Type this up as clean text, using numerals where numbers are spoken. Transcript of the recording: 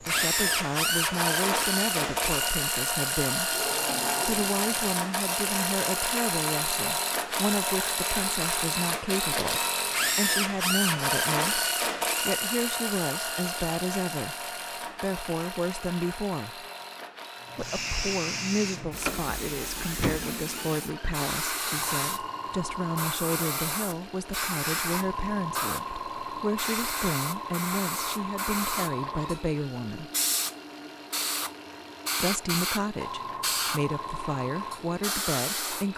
The shepherd child was now worse than ever the poor princess had been, for the wise woman had given her a terrible lesson, one of which the princess was not capable, and she had known what it meant. Yet here she was, as bad as ever, therefore worse than before. What a poor, miserable spot it is compared with this lordly palace, she said. Just round the shoulder of the hill was the cottage where her parents lived, where she was born and whence she had been carried by the beggar woman. Dusting the cottage, made up the fire, watered the bed, and